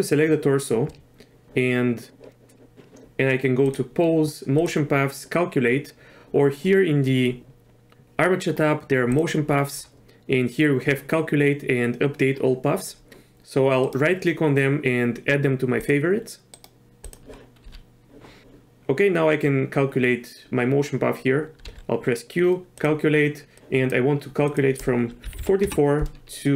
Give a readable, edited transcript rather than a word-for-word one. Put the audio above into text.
select the torso, and I can go to pose, motion paths, calculate, or here in the armature tab there are motion paths, and here we have calculate and update all paths. So I'll right click on them and add them to my favorites. Okay, now I can calculate my motion path here. I'll press Q, calculate, and I want to calculate from 44 to